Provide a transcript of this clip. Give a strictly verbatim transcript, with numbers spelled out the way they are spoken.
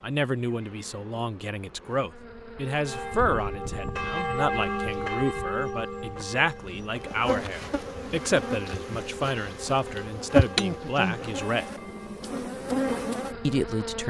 I never knew one to be so long getting its growth. It has fur on its head now, not like kangaroo fur, but exactly like our hair, except that it is much finer and softer, and instead of being black, is red. Immediately determined